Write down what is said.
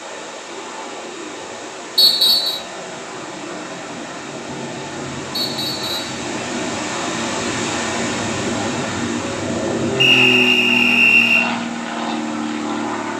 (no speech)